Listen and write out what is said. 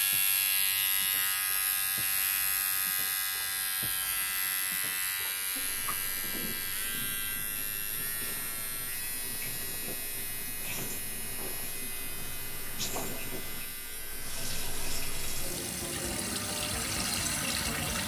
(no speech)